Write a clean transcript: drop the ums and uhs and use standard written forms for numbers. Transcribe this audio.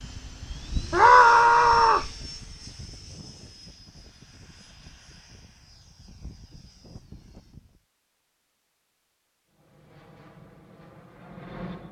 (no speech)